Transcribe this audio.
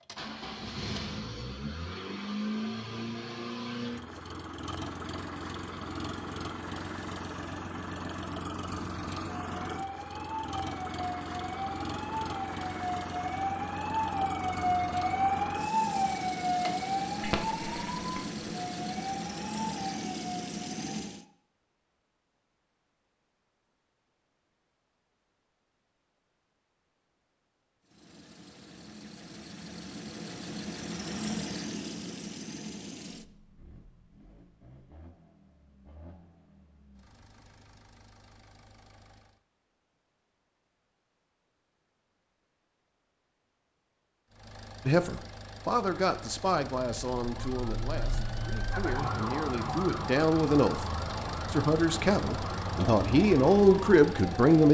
Heifer. Father got the spyglass on to him at last, pretty clear, and nearly threw it down with an oath. Mr. Hunter's cattle, and thought he and old Crib could bring them